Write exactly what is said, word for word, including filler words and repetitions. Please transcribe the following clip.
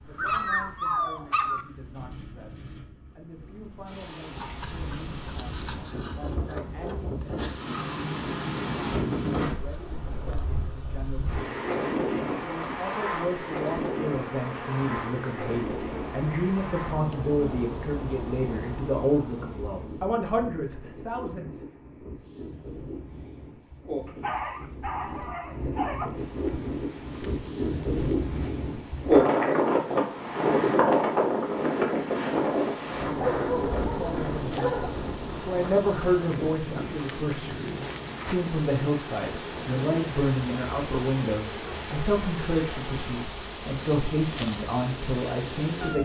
The one man can own that he does not possess. And the few final links are the annual test ready to general was the long-term event to meet the look of Haven, and dream of the possibility of turning it later into the old look of love. I want hundreds, thousands. Oh. So I never heard her voice after the first scream, seen from the hillside, the light burning in her upper window. I felt encouraged to pursue, and so hastened on till I came to the